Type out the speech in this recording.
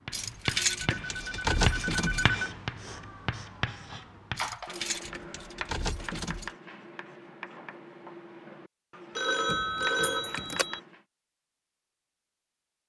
(no speech)